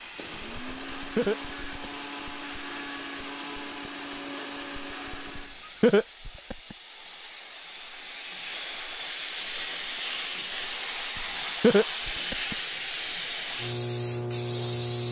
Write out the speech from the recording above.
(no speech)